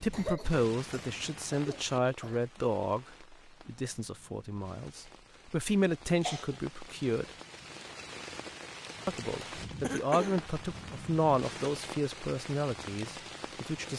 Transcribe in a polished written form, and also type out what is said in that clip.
Pippin proposed that they should send the child to Red Dog, a distance of 40 miles, where female attention could be procured. That the argument partook of none of those fierce personalities with which the